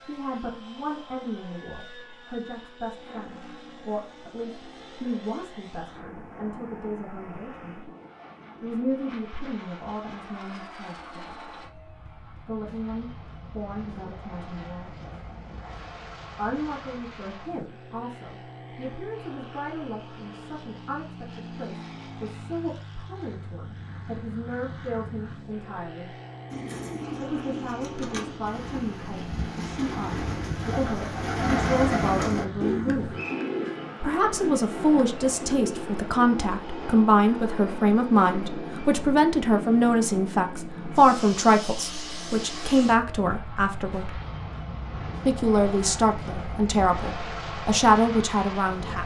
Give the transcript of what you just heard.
He had but one enemy in the world, her Jack's best friend, or at least he was his best friend until the days of her engagement. It was merely the epitome of all that Miss Norman had said. The living one, born without a care in the world. Unluckily for him, also, the appearance of his bridal luck in such an unexpected place was so appalling to him that his nerve failed him entirely. It was the shower produced by a chimney called the Sea Eye, with a hood, which rose above a neighboring roof. Perhaps it was a foolish distaste for the contact, combined with her frame of mind, which prevented her from noticing facts far from trifles, which came back to her afterward. Peculiarly startling and terrible, a shadow which had a round hat.